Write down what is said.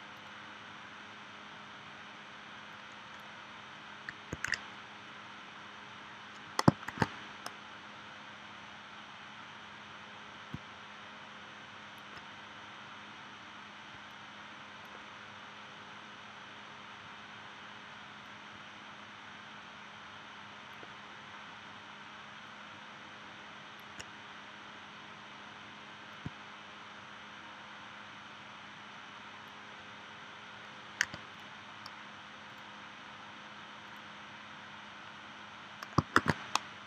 (no speech)